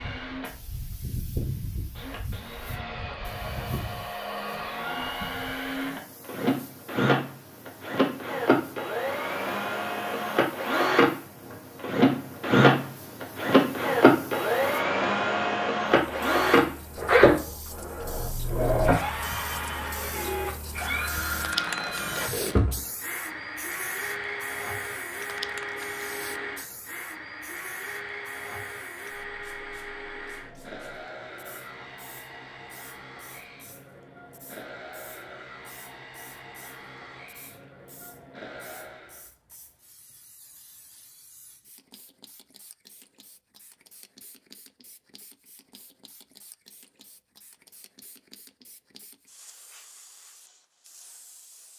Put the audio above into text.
(no speech)